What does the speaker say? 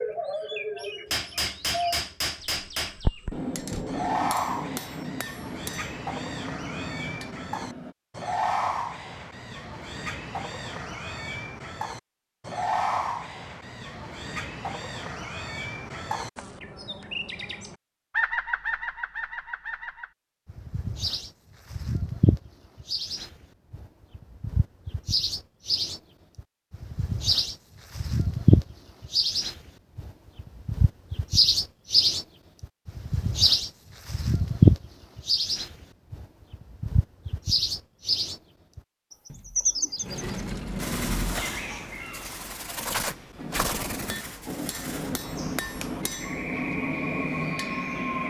(no speech)